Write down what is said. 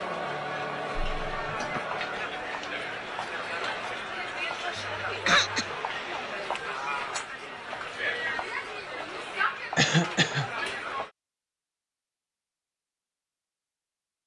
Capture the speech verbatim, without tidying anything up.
(no speech)